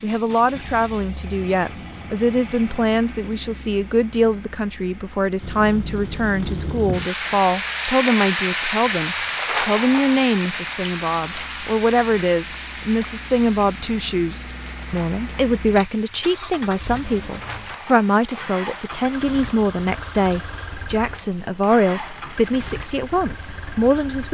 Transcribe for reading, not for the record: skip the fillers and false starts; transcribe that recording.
We have a lot of travelling to do yet, as it has been planned that we shall see a good deal of the country before it is time to return to school this fall. Tell them, my dear, tell them. Tell them your name, Mrs. Thingabob, or whatever it is, Mrs. Thingabob Two-Shoes. Morland, it would be reckoned a cheap thing by some people, for I might have sold it for 10 guineas more the next day. Jackson of Oriel bid me 60 at once. Morland was